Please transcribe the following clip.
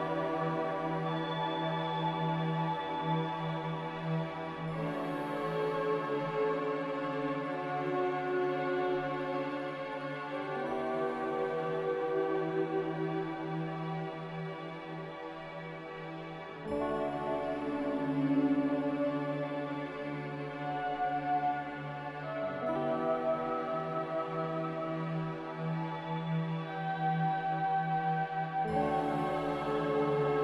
(no speech)